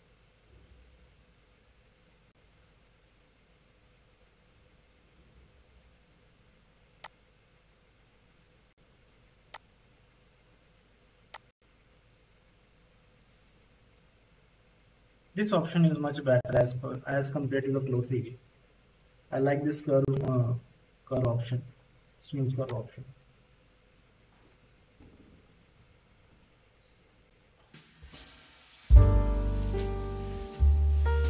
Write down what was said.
This option is much better as compared to the flow theory. I like this curve option, smooth curve option.